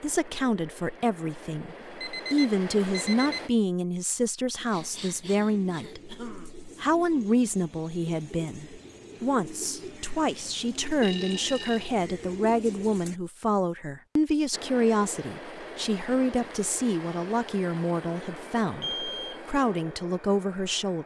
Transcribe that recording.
This accounted for everything, even to his not being in his sister's house this very night. How unreasonable he had been. Once, twice she turned and shook her head at the ragged woman who followed her. Envious curiosity, she hurried up to see what a luckier mortal had found, crowding to look over her shoulder.